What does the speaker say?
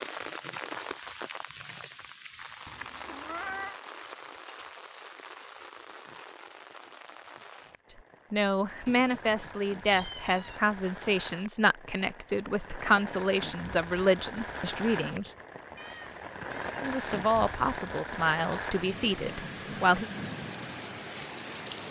No, manifestly death has compensations not connected with the consolations of religion. Just reading. Just of all possible smiles to be seated, while he